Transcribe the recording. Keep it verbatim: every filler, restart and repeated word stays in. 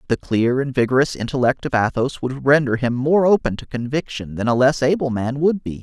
The clear and vigorous intellect of Athos would render him more open to conviction than a less able man would be.